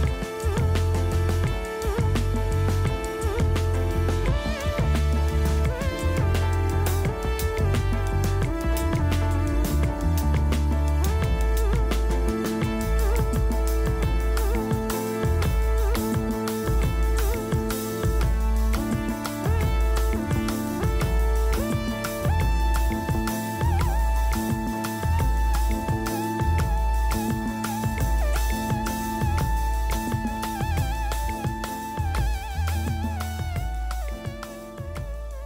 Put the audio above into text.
(no speech)